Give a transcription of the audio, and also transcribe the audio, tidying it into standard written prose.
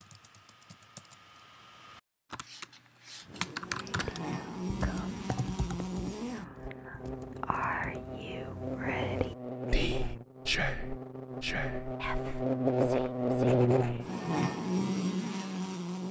Are you ready? BJJ.